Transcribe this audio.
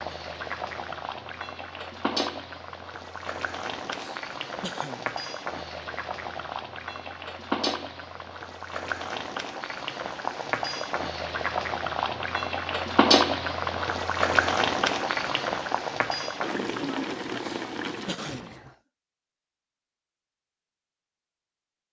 (no speech)